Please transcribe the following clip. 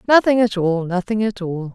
Nothing at all, nothing at all.